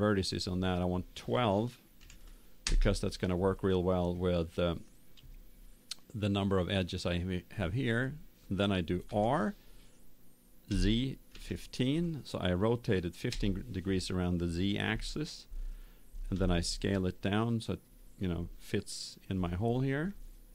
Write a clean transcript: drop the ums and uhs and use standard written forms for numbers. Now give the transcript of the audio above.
vertices on that. I want 12 because that's going to work real well with the number of edges I have here. Then I do R, Z 15, so I rotate it 15 degrees around the Z axis, and then I scale it down so it fits in my hole here.